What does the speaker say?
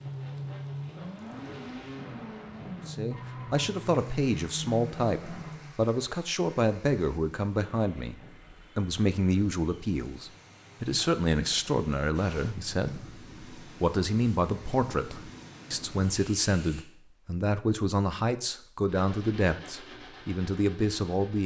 See, I should have thought a page of small type, but I was cut short by a beggar who had come behind me, and was making the usual appeals. "It is certainly an extraordinary letter," he said. "What does he mean by the portrait? Whence it ascended, and that which was on the heights go down to the depths, even to the abyss of all being.